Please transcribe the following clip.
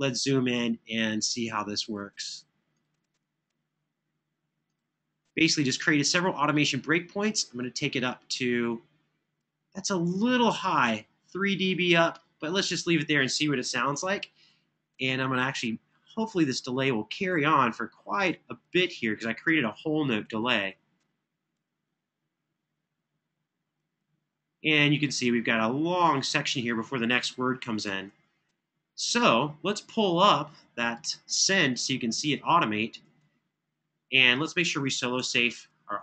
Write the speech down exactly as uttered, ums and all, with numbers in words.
let's zoom in and see how this works. Basically just created several automation breakpoints. I'm going to take it up to, that's a little high, three D B up, but let's just leave it there and see what it sounds like. And I'm going to actually, hopefully this delay will carry on for quite a bit here because I created a whole note delay. And you can see we've got a long section here before the next word comes in. So let's pull up that send so you can see it automate. And let's make sure we solo safe